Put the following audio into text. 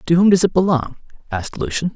"To whom does it belong?" asked Lucian.